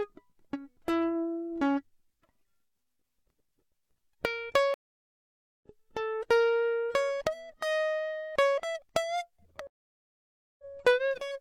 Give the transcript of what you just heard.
(no speech)